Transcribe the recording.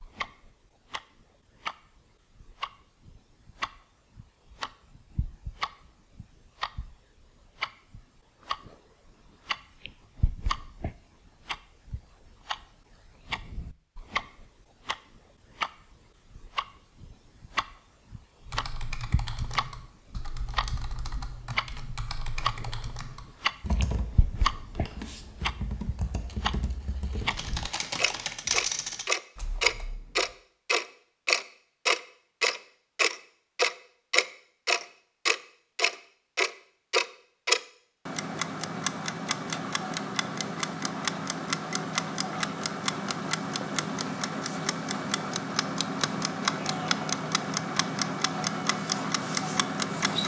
(no speech)